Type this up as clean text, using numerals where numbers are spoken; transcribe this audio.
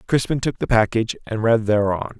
Crispin took the package and read thereon.